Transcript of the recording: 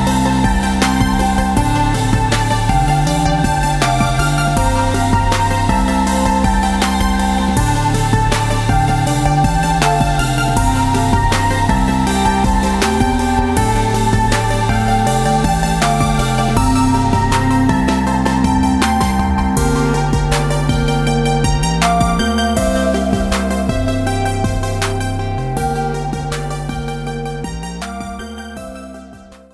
(no speech)